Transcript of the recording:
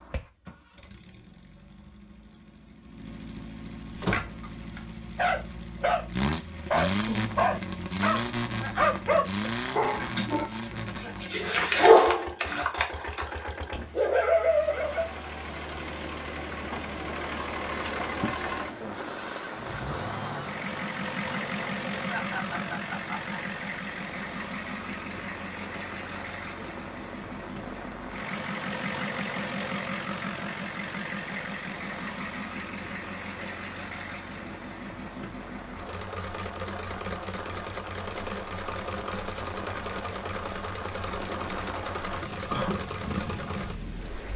(no speech)